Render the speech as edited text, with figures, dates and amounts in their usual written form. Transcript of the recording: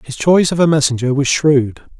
His choice of a messenger was shrewd.